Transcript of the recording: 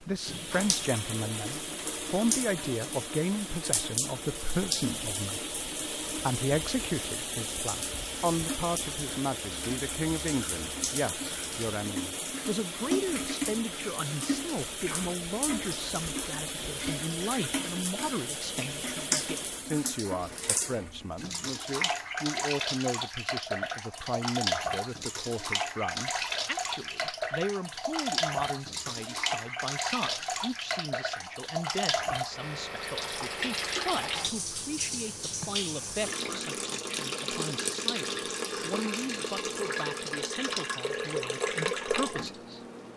This French gentleman then formed the idea of gaining possession of the person of me, and he executed his plan. On the part of His Majesty the King of England, yes, Your Eminence. Was a greater expenditure on himself give him a larger sum of gratification in life than a moderate expenditure would give? Since you are a Frenchman, monsieur, you ought to know the position of a Prime Minister at the court of France. Actually, they are employed in modern society side by side. Each seems essential and best in some special application. But to appreciate the final effects of such actions upon society, one needs but to go back to the essential part of life and its purposes.